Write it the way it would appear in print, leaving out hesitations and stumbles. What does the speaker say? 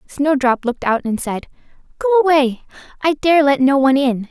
Snowdrop looked out and said, "Go away! I dare let no one in."